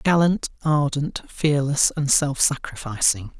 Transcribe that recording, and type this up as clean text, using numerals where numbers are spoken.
Gallant, ardent, fearless and self-sacrificing.